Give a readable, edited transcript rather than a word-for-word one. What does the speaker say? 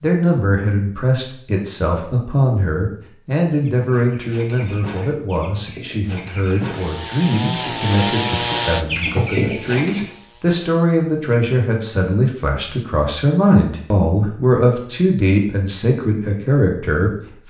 Their number had impressed itself upon her, and endeavoring to remember what it was she had heard or dreamed connected with 7 coconut trees, the story of the treasure had suddenly flashed across her mind. All were of too deep and sacred a character